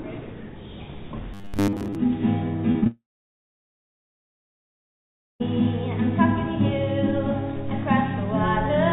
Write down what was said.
(no speech)